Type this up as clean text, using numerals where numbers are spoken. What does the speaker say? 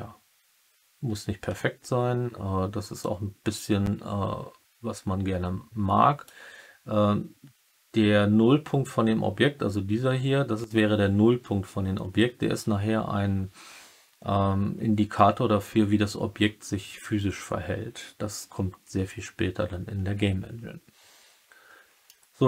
Ja, muss nicht perfekt sein. Das ist auch ein bisschen, was man gerne mag. Der Nullpunkt von dem Objekt, also dieser hier, wäre der Nullpunkt von dem Objekt. Der ist nachher ein Indikator dafür, wie das Objekt sich physisch verhält. Das kommt sehr viel später dann in der Game Engine.